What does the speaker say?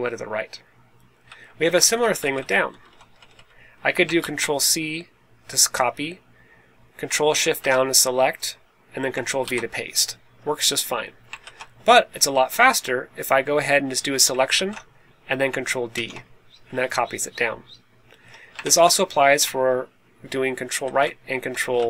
to the right. We have a similar thing with down. I could do Control-C to copy, Control-Shift-Down to select, and then Control-V to paste. Works just fine. But it's a lot faster if I go ahead and just do a selection and then Control-D, and that copies it down. This also applies for doing Control-Right and Control